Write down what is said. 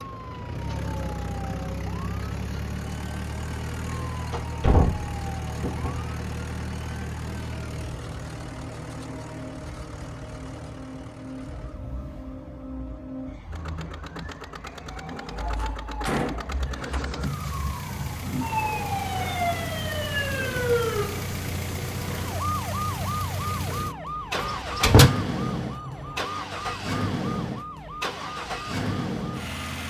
(no speech)